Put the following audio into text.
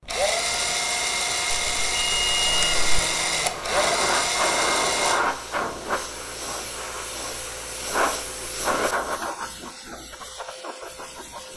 (no speech)